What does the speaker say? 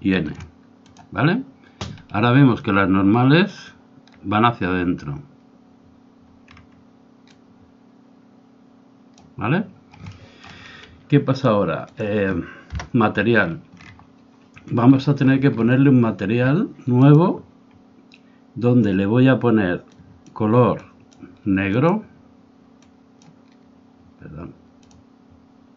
y n, ¿vale? Ahora vemos que las normales van hacia adentro, ¿vale? ¿Qué pasa ahora? Material. Vamos a tener que ponerle un material nuevo donde le voy a poner color negro, perdón,